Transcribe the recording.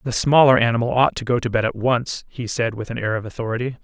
"The smaller animal ought to go to bed at once," he said with an air of authority.